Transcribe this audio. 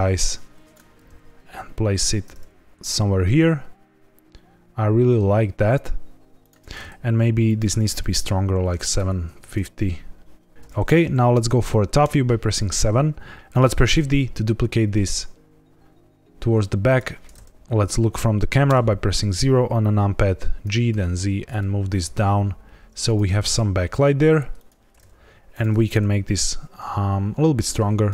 size and place it somewhere here. I really like that. And maybe this needs to be stronger, like 750. Okay, now let's go for a top view by pressing 7. And let's press Shift D to duplicate this towards the back. Let's look from the camera by pressing 0 on a numpad, G, then Z, and move this down so we have some backlight there. And we can make this a little bit stronger.